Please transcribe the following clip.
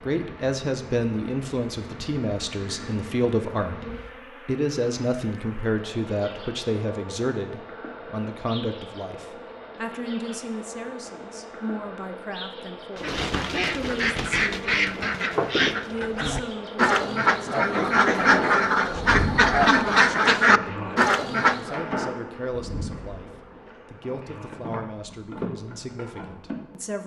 Great as has been the influence of the tea masters in the field of art, it is as nothing compared to that which they have exerted on the conduct of life. After inducing the Saracens, more by craft than force, to raise the siege, he had sown his allegiance to the Beside this utter carelessness of life, the guilt of the flower master becomes insignificant.